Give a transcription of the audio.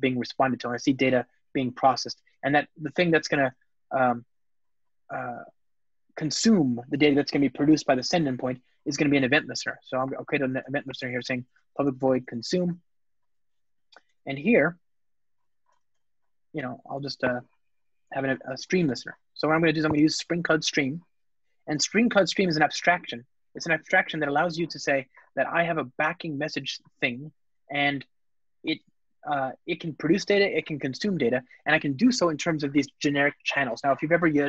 being responded to. I want to see data being processed. And that the thing that's going to consume the data that's going to be produced by the send endpoint is going to be an event listener. So I'll create an event listener here saying public void consume. And here, you know, I'll just have a stream listener. So what I'm going to do is I'm going to use Spring Cloud Stream. And Spring Cloud Stream is an abstraction. It's an abstraction that allows you to say that I have a backing message thing, and it can produce data, it can consume data, and I can do so in terms of these generic channels. Now, if you've ever